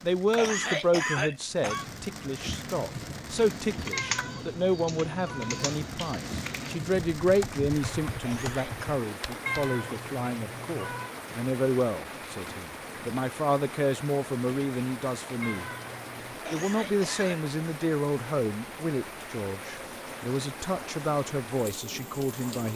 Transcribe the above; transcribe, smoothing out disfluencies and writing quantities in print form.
They were, as the broker had said, ticklish stock, so ticklish that no one would have them at any price. She dreaded greatly any symptoms of that courage which follows the flying of court. "I know very well," said he, "that my father cares more for Marie than he does for me. It will not be the same as in the dear old home, will it, George?" There was a touch about her voice as she called him by